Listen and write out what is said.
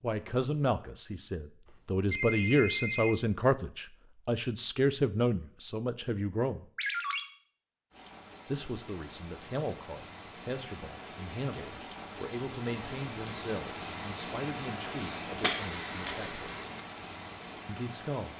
"Why, cousin Malchus," he said, "though it is but a year since I was in Carthage, I should scarce have known you, so much have you grown." This was the reason that Hamilcar, Hasdrubal, and Hannibal were able to maintain themselves in spite of the entreaties of their enemies in the capital. And Giscon,